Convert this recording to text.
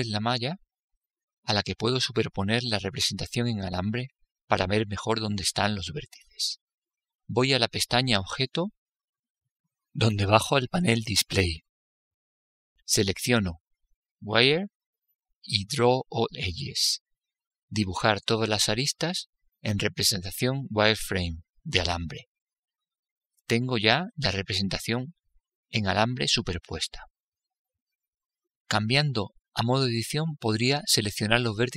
es la malla a la que puedo superponer la representación en alambre para ver mejor dónde están los vértices. Voy a la pestaña Objeto, donde bajo al panel Display. Selecciono Wire y Draw All Edges. Dibujar todas las aristas en representación Wireframe de alambre. Tengo ya la representación en alambre superpuesta. Cambiando a modo edición podría seleccionar los vértices